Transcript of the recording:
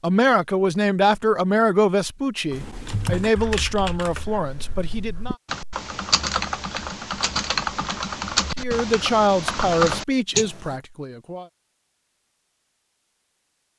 America was named after Amerigo Vespucci, a naval astronomer of Florence, but he did not. Here, the child's power of speech is practically acquired.